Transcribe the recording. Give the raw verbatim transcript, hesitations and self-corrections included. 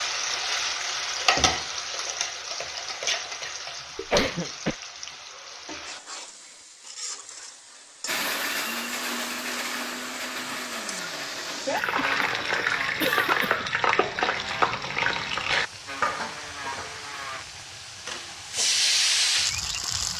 (no speech)